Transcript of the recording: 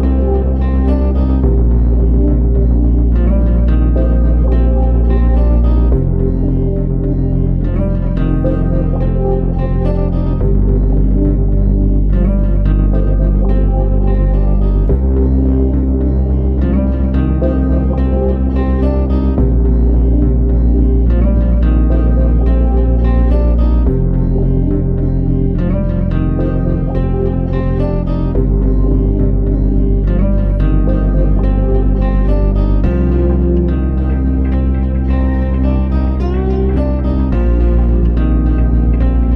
(no speech)